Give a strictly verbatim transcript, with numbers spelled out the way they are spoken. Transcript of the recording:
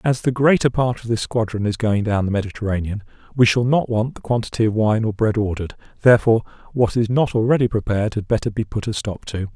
As the greater part of this squadron is going down the Mediterranean, we shall not want the quantity of wine or bread ordered, therefore what is not already prepared had better be put a stop to.